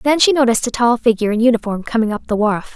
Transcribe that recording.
Then she noticed a tall figure in uniform coming up the wharf.